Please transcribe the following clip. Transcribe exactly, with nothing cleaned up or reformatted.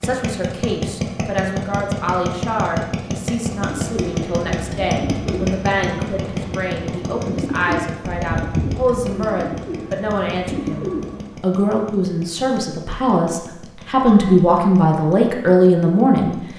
Such was her case, but as regards Ali Shar, he ceased not sleeping till next day, when the bang clipped his brain and he opened his eyes and cried out, "Oh, Zimurrud," but no one answered him. A girl who was in the service of the palace happened to be walking by the lake early in the morning,